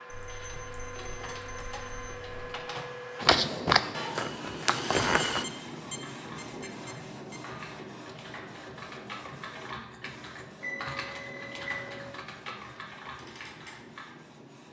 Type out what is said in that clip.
(no speech)